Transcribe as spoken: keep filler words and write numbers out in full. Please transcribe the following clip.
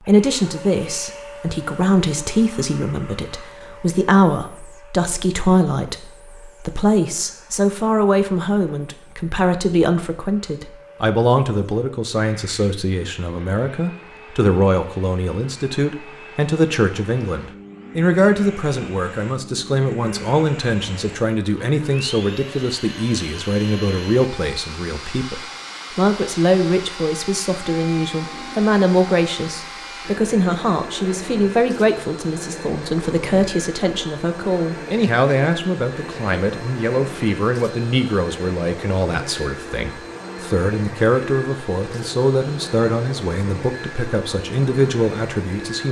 In addition to this, and he ground his teeth as he remembered it, was the hour, dusky twilight, the place, so far away from home and comparatively unfrequented. I belonged to the Political Science Association of America, to the Royal Colonial Institute, and to the Church of England. In regard to the present work, I must disclaim at once all intentions of trying to do anything so ridiculously easy as writing about a real place and real people. Margaret's low, rich voice was softer than usual, her manner more gracious, because in her heart she was feeling very grateful to Missus Thornton for the courteous attention of her call. Anyhow, they asked him about the climate and yellow fever and what the Negroes were like and all that sort of thing. Third, in the character of a fourth, and so let him start on his way in the book to pick up such individual attributes as he